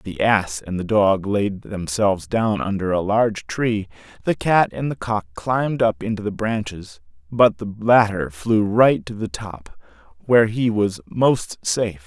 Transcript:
The ass and the dog laid themselves down under a large tree. The cat and the cock climbed up into the branches, but the latter flew right to the top, where he was most safe.